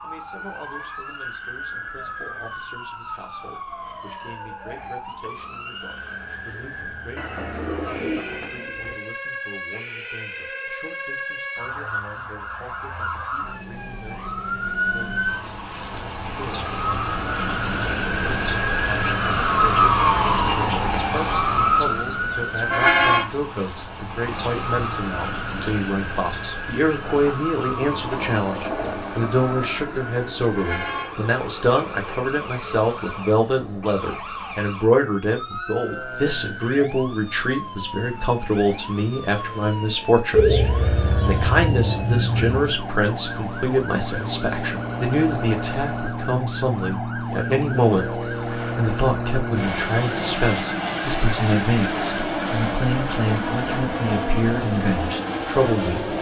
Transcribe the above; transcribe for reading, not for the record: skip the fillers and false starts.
I made several others for the ministers and principal officers of his household, which gained me great reputation and regard. Removed with great caution, I did not complete the way to listen for a warning of danger. A short distance farther on they were halted by the deep ringing notes of the bugle-horn. I stood still and listened closely. Then someone cried out, "There is a man!" At first I was troubled because I had not found Gokhos, the great white medicine elf, continued Running Fox. The Iroquois immediately answered the challenge, and the Delawares shook their heads soberly. When that was done, I covered it myself with velvet and leather, and embroidered it with gold. This agreeable retreat was very comfortable to me after my misfortunes, and the kindness of this generous prince completed my satisfaction. They knew that the attack would come suddenly, at any moment, and the thought kept them in trying suspense. This person advanced, and the plain flame ultimately appeared and vanished. Troubled me,